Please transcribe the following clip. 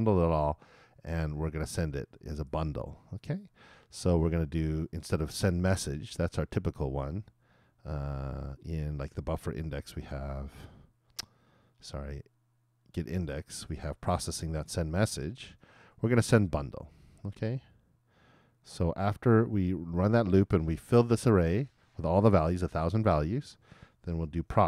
bundle it all, and we're going to send it as a bundle. Okay, so we're going to do, instead of send message, that's our typical one. In like the buffer index, we have, get index, we have processing that send message. We're going to send bundle. Okay, so after we run that loop and we fill this array with all the values, 1,000 values, then we'll do